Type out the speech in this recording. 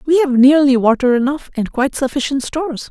We have nearly water enough and quite sufficient stores.